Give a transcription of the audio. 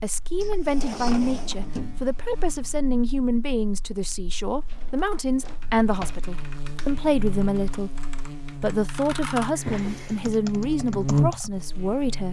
a scheme invented by nature for the purpose of sending human beings to the seashore, the mountains, and the hospital, and played with them a little. But the thought of her husband and his unreasonable crossness worried her.